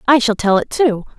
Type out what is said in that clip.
I shall tell it too.